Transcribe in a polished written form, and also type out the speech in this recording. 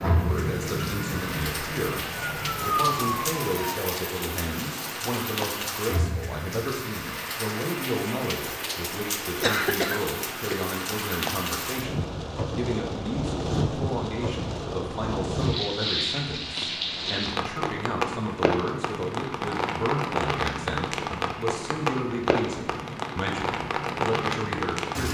Onward as the season appear. The quantum payload delicate little hands, one of the most graceful I have ever seen. The labial melody with which the country girls carry on an ordinary conversation, giving a musical prolongation to the final syllable of every sentence, and chirping out some of the words with a liquid bird-like accent, was singularly pleasing. Mentioned, let me show you their